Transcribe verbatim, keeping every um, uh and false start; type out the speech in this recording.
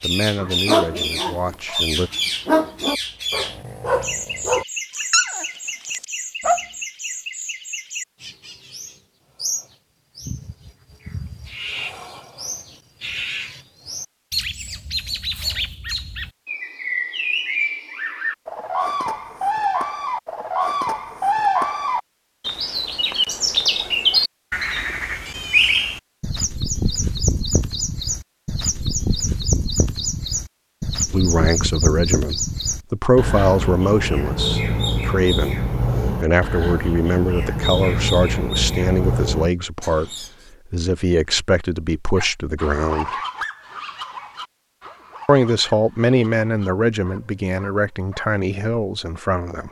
The men of the new regiment watched and listened. Blue ranks of the regiment. The profiles were motionless, craven, and afterward he remembered that the color sergeant was standing with his legs apart, as if he expected to be pushed to the ground. During this halt, many men in the regiment began erecting tiny hills in front of them.